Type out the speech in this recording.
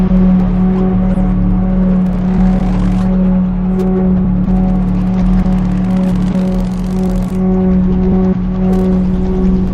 (no speech)